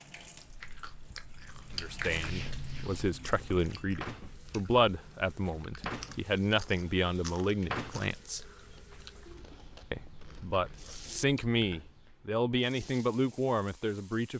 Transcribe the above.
Understand, was his truculent greeting. For blood, at the moment, he had nothing beyond a malignant glance. But, sink me, they'll be anything but lukewarm if there's a breach of